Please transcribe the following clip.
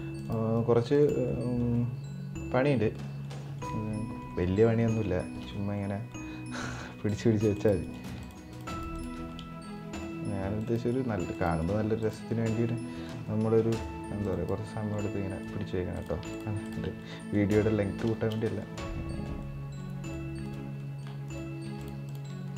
കുറച്ച് പണിയുണ്ട്, വലിയ പണിയൊന്നുമില്ല, ചുമ്മാ ഇങ്ങനെ പിടിച്ച് വെച്ചാൽ മതി. ഞാൻ ഉദ്ദേശിച്ചൊരു കാണുമ്പോൾ നല്ലൊരു രസത്തിന് വേണ്ടിയിട്ട് നമ്മളൊരു എന്താ പറയുക കുറച്ച് സമയം എടുത്ത് ഇങ്ങനെ പിടിച്ച് വയ്ക്കണം കേട്ടോ. വീഡിയോയുടെ ലെങ്ത്ത് കൂട്ടാൻ വേണ്ടിയല്ല.